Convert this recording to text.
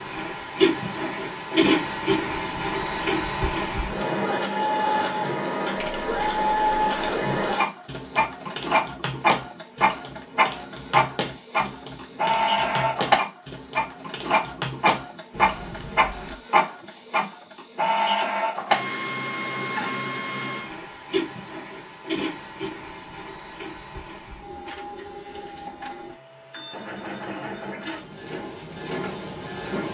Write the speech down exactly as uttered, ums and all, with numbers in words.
(no speech)